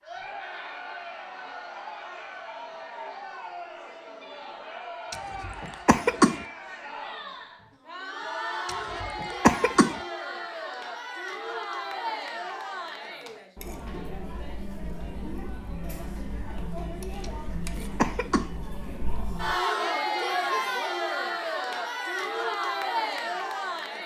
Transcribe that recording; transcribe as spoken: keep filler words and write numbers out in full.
(no speech)